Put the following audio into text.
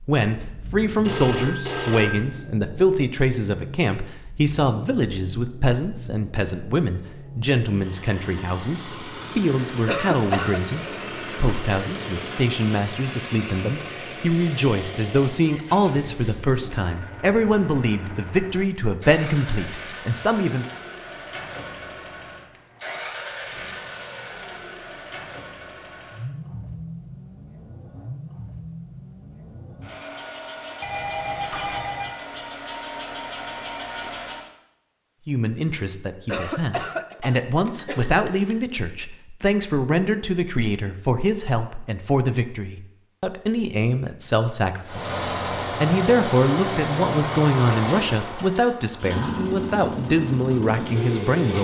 when, free from soldiers, wagons, and the filthy traces of a camp, he saw villages with peasants and peasant women, gentlemen's country houses, fields where cattle were grazing, post houses with station masters asleep in them. He rejoiced as though seeing all this for the first time. Everyone believed the victory to have been complete, and some even... human interest that people had. And at once, without leaving the church, thanks were rendered to the Creator for his help and for the victory, without any aim at self-sacrifice. And he therefore looked at what was going on in Russia without despair and without dismally racking his brains